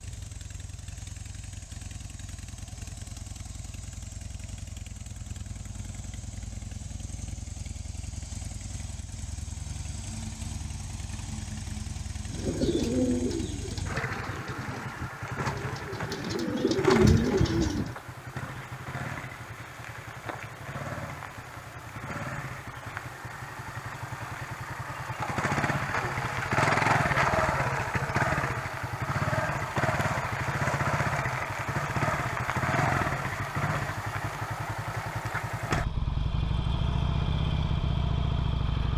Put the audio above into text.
(no speech)